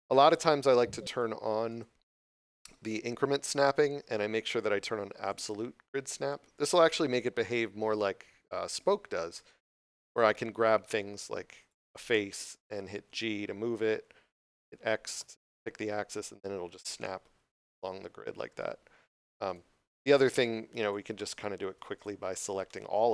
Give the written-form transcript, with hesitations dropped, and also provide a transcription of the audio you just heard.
A lot of times I like to turn on the increment snapping, and I make sure that I turn on absolute grid snap. This will actually make it behave more like Spoke does, where I can grab things like a face and hit G to move it, hit X to pick the axis, and then it'll just snap along the grid like that. The other thing, we can just kind of do it quickly by selecting all